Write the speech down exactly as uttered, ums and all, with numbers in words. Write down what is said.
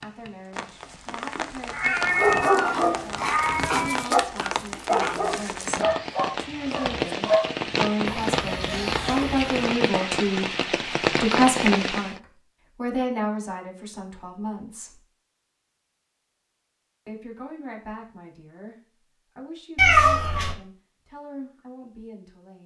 at their marriage. And I have to carry to Crestpenny Park, where they had now resided for some twelve months. If you're going right back, my dear, I wish you'd and tell her I won't be until late.